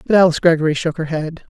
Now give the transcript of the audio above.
But Alice Greggory shook her head.